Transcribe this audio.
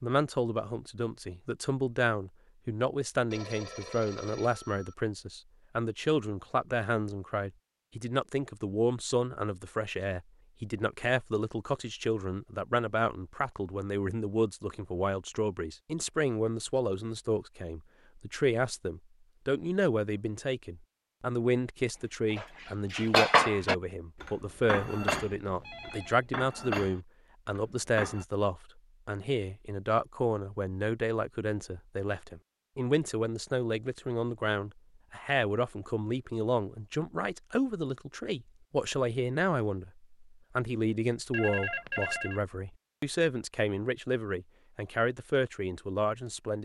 The man told about Humpty Dumpty, that tumbled down, who notwithstanding came to the throne and at last married the princess. And the children clapped their hands and cried. He did not think of the warm sun and of the fresh air. He did not care for the little cottage children that ran about and prattled when they were in the woods looking for wild strawberries. In spring, when the swallows and the storks came, the tree asked them, "Don't you know where they've been taken?" And the wind kissed the tree, and the dew wept tears over him, but the fir understood it not. They dragged him out of the room, and up the stairs into the loft, and here, in a dark corner where no daylight could enter, they left him. In winter, when the snow lay glittering on the ground, a hare would often come leaping along and jump right over the little tree. What shall I hear now, I wonder? And he leaned against a wall, lost in reverie. 2 servants came in rich livery, and carried the fir tree into a large and splendid